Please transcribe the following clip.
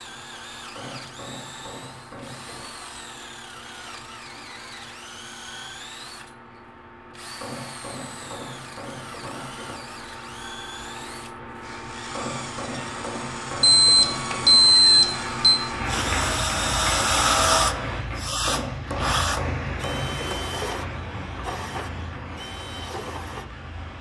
(no speech)